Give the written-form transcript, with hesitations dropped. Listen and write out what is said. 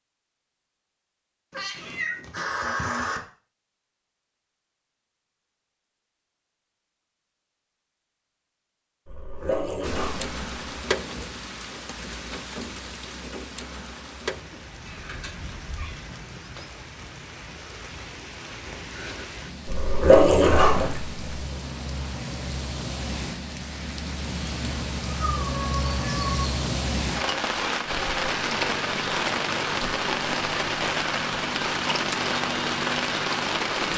(no speech)